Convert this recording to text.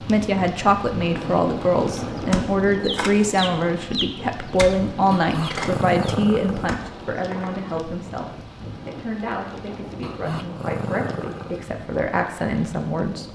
Mitya had chocolate made for all the girls, and ordered that 3 samovars should be kept boiling all night to provide tea and punch for everyone to help himself. It turned out that they could speak Russian quite correctly, except for their accent in some words.